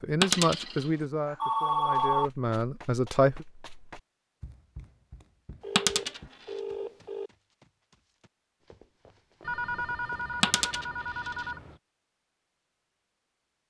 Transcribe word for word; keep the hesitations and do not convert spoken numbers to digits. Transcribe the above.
For inasmuch as we desire to form an idea of man as a type of